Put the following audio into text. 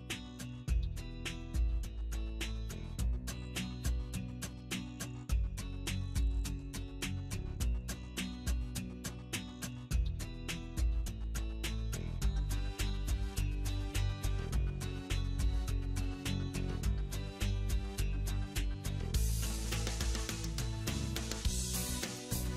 (no speech)